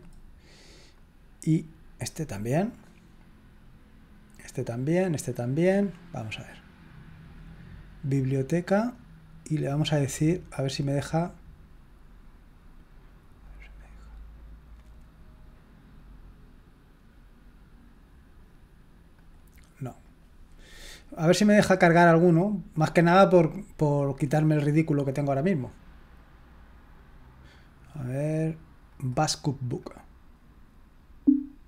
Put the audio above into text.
Y este también. Este también, este también. Vamos a ver. Biblioteca. Y le vamos a decir, a ver si me deja. No. A ver si me deja cargar alguno. Más que nada por quitarme el ridículo que tengo ahora mismo. A ver. Bass Cookbook.